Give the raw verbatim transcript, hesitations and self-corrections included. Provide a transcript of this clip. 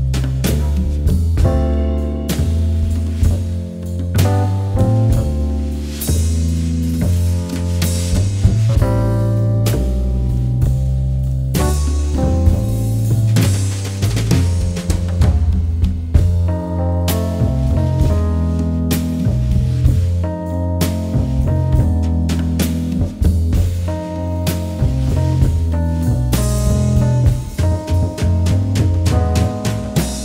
(no speech)